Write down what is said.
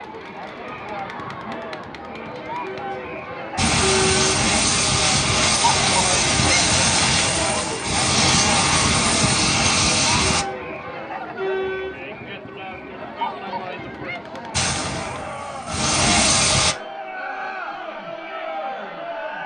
(no speech)